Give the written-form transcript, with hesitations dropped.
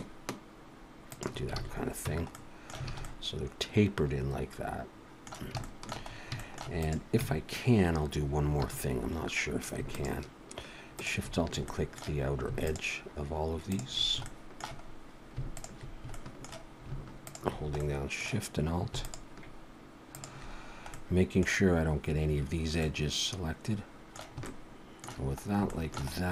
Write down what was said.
Do that kind of thing. So they're tapered in like that. And if I can, I'll do one more thing. I'm not sure if I can. Shift Alt and click the outer edge of all of these. Holding down Shift and Alt. Making sure I don't get any of these edges selected. And with that like that.